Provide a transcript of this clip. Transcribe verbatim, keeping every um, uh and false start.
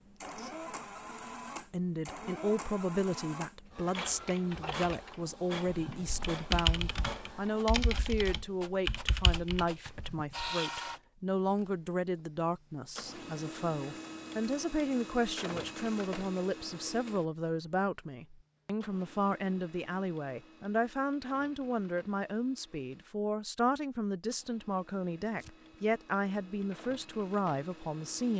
ended. In all probability that blood-stained relic was already eastward bound. I no longer feared to awake to find a knife at my throat, no longer dreaded the darkness as a foe. Anticipating the question which trembled upon the lips of several of those about me, from the far end of the alleyway, and I found time to wonder at my own speed, for, starting from the distant Marconi deck, yet I had been the first to arrive upon the scene.